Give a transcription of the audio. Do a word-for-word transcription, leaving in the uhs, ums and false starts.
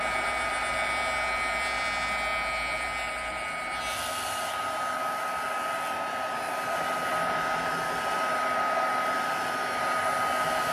(no speech)